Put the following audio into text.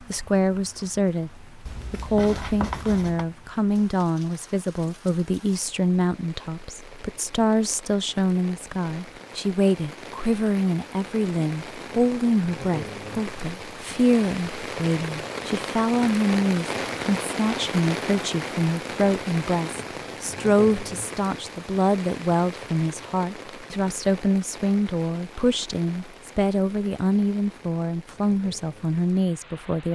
The square was deserted. The cold, faint glimmer of coming dawn was visible over the eastern mountain tops, but stars still shone in the sky. She waited, quivering in every limb, holding her breath, hoping, fearing, waiting. She fell on her knees and, snatching the kerchief from her throat and breast, strove to staunch the blood that welled from his heart. Thrust open the swing door, pushed in, sped over the uneven floor, and flung herself on her knees before the